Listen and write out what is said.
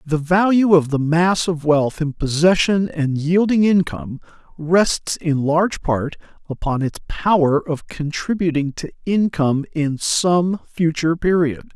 The value of the mass of wealth in possession and yielding income rests in large part upon its power of contributing to income in some future period.